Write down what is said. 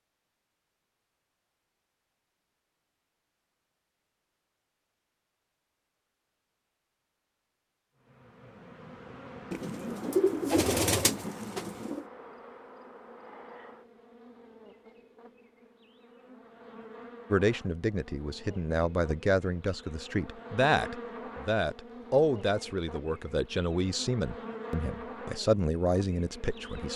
Gradation of dignity was hidden now by the gathering dusk of the street. Oh, that's really the work of that Genoese seaman. I suddenly rising in its pitch when he